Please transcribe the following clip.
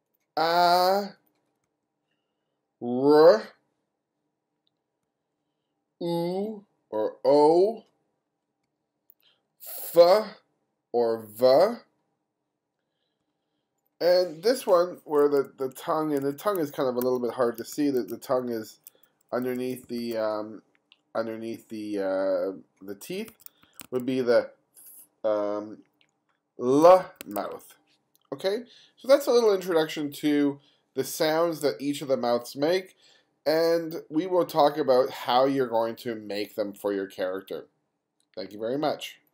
I, R, U or O, F or V. And this one, where the tongue, and the tongue is kind of a little bit hard to see, that the tongue is underneath the teeth, would be the L mouth. Okay, so that's a little introduction to the sounds that each of the mouths make, and we will talk about how you're going to make them for your character. Thank you very much.